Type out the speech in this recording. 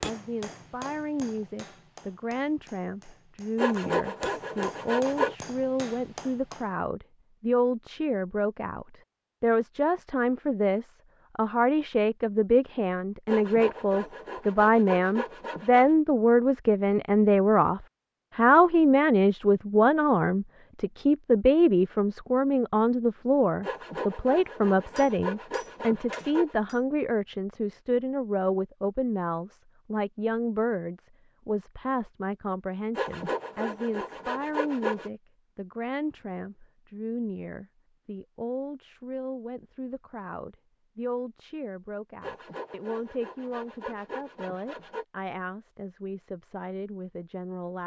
As the inspiring music, the grand tramp, drew near, the old shrill went through the crowd, the old cheer broke out. There was just time for this, a hearty shake of the big hand and a grateful "Good bye, ma'am." Then the word was given and they were off. How he managed with one arm to keep the baby from squirming onto the floor, the plate from upsetting, and to feed the hungry urchins who stood in a row with open mouths, like young birds, was past my comprehension. As the inspiring music, the grand tramp, drew near, the old shrill went through the crowd, the old cheer broke out. "It won't take you long to pack up, will it?" I asked as we subsided with a general laugh.